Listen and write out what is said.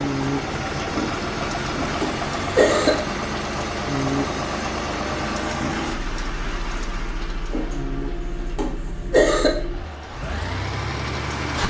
(no speech)